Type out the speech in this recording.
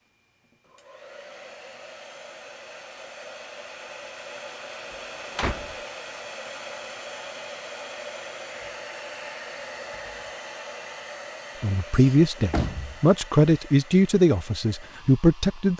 On the previous day, much credit is due to the officers who protected